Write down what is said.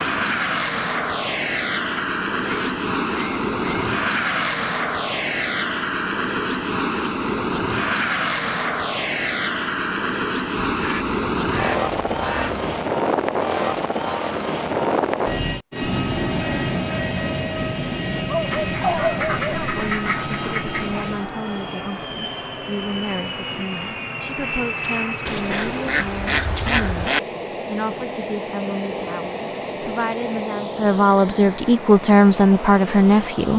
Before you would consider the Señor Montoni as your uncle, we were married this morning. She proposed terms for the immediate marriage of Emily, and offered to give Emily dowry, provided Madame Clairval observed equal terms on the part of her nephew.